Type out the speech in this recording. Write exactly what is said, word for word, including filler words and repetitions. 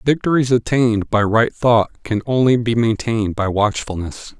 Victories attained by right thought can only be maintained by watchfulness.